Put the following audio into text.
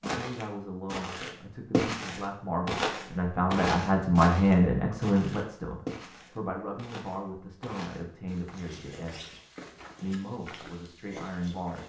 I was alone. I took a piece of black marble, and I found that I had to my hand an excellent whetstone, for by rubbing the bar with the stone I obtained a very good edge. Nemoth was a straight iron bar